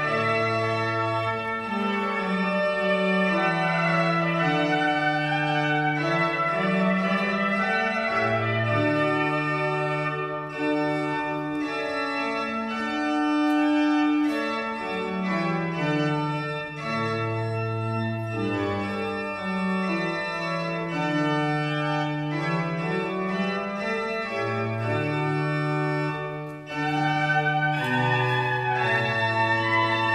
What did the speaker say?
(no speech)